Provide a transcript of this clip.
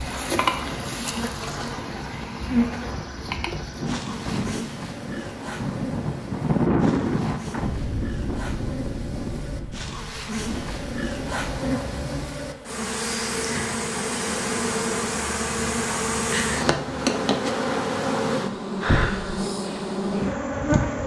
(no speech)